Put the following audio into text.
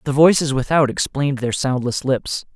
The voices without explained their soundless lips.